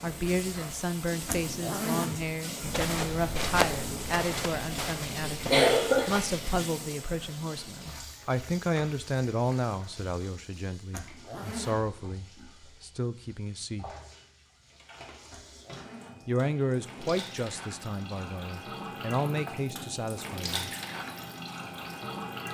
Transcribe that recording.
Our bearded and sunburned faces, long hair, and generally rough attire, added to our unfriendly attitude, must have puzzled the approaching horseman. I think I understand it all now, said Alyosha gently and sorrowfully, still keeping his seat. Your anger is quite just this time, Varvara, and I'll make haste to satisfy you.